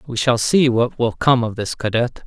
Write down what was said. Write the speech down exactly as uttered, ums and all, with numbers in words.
We shall see what will come of this cadet.